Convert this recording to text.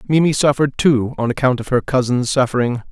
Mimi suffered too on account of her cousin's suffering.